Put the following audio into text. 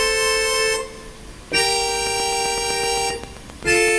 (no speech)